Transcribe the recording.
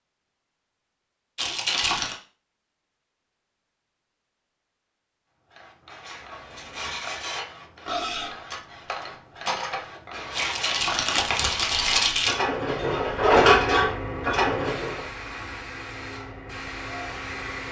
(no speech)